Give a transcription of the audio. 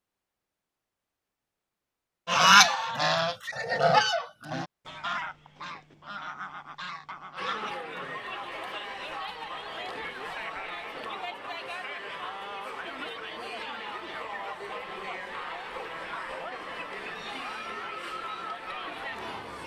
(no speech)